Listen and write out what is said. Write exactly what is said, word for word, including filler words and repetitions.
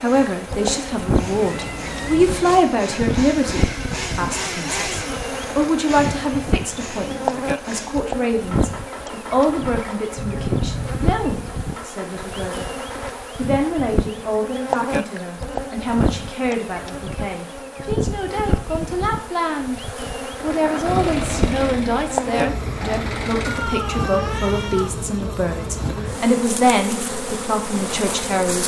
However, they should have a reward. Will you fly about here at liberty? Asked the princess. Or would you like to have a fixed appointment as court ravens with all the broken bits from the kitchen? No, said little Gerda. He then related all that had happened to her and how much she cared about little Kay. She's no doubt gone to Lapland, where there is always snow and ice there. Dirk looked at the picture book full of beasts and of birds, and it was then the clock in the church tower was